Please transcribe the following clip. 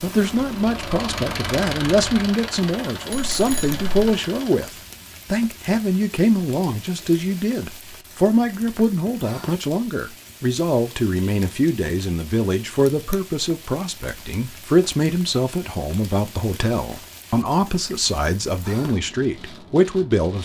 But there's not much prospect of that unless we can get some oars or something to pull ashore with. Thank heaven you came along just as you did, for my grip wouldn't hold out much longer. Resolved to remain a few days in the village for the purpose of prospecting, Fritz made himself at home about the hotel, on opposite sides of the only street, which were built of